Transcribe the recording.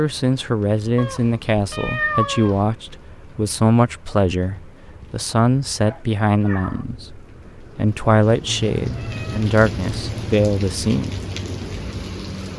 Ever since her residence in the castle had she watched with so much pleasure the sun set behind the mountains, and twilight shade and darkness veil the scene.